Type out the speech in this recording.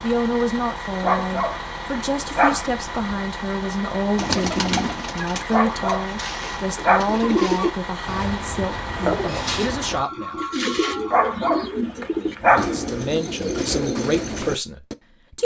Fiona was not far ahead, for just a few steps behind her was an old gentleman, not very tall, dressed all in black with a high silk hat. It is a shop now. Yes, the mansion of some great personage.